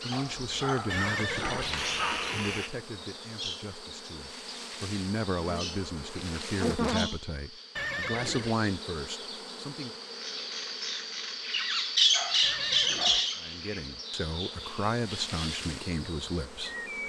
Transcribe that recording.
The lunch was served in Margaret's apartment, and the detective did ample justice to it, for he never allowed business to interfere with his appetite. A glass of wine first. Something I'm getting. So a cry of astonishment came to his lips.